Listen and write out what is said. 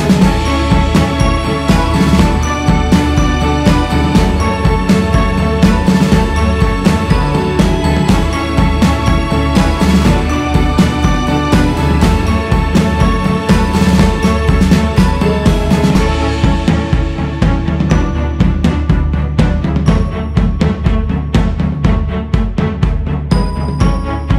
(no speech)